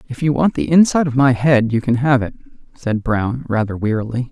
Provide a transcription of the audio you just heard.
"If you want the inside of my head, you can have it," said Brown, rather wearily.